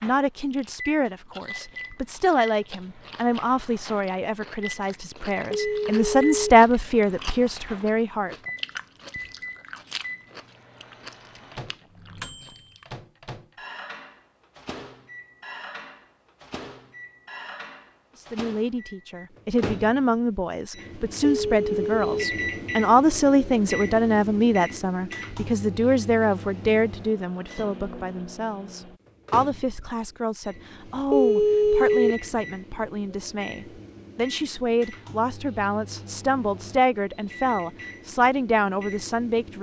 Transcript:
Not a kindred spirit, of course, but still I like him, and I'm awfully sorry I ever criticized his prayers." In the sudden stab of fear that pierced her very heart, the new lady teacher. It had begun among the boys, but soon spread to the girls, and all the silly things that were done in Avonlea that summer, because the doers thereof were dared to do them, would fill a book by themselves. All the 5th class girls said, "Oh," partly in excitement, partly in dismay. Then she swayed, lost her balance, stumbled, staggered, and fell, sliding down over the sun-baked